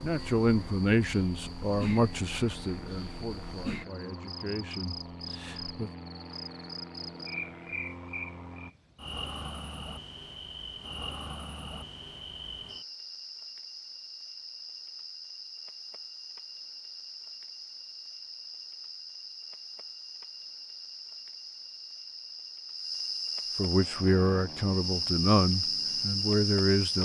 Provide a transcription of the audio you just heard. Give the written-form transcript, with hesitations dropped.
Natural inclinations are much assisted and fortified by education. For which we are accountable to none, and where there is no